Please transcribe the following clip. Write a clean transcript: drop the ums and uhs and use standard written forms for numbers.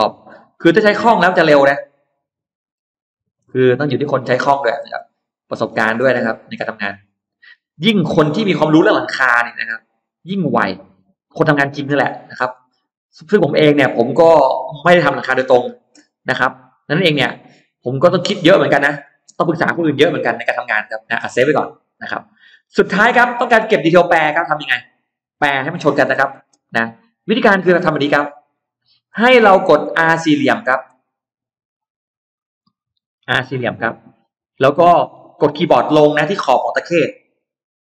คือถ้าใช้คล่องแล้วจะเร็วนะคือต้องอยู่ที่คนใช้คล่องด้วยนะครับประสบการณ์ด้วยนะครับในการทำงานยิ่งคนที่มีความรู้เรื่องหลังคาเนี่ยนะครับยิ่งไวคนทำงานจริงนั่นแหละนะครับซึ่งผมเองเนี่ยผมก็ไม่ได้ทำหลังคาโดยตรงนะครับนั่นเองเนี่ยผมก็ต้องคิดเยอะเหมือนกันนะต้องปรึกษาผู้อื่นเยอะเหมือนกันในการทำงานครับนะเซฟไปก่อนนะครับสุดท้ายครับต้องการเก็บดีเทลแปรครับทำยังไงแปรให้มันชนกันนะครับนะวิธีการคือทำแบบนี้ครับให้เรากด R สี่เหลี่ยมครับ R สี่เหลี่ยมครับแล้วก็กดคีย์บอร์ดลงนะที่ขอบของตะเข็บ